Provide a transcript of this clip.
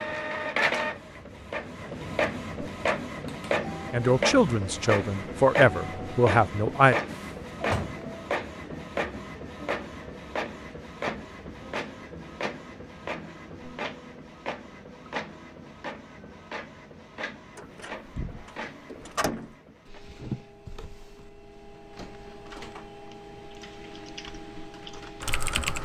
And your children's children forever will have no idol.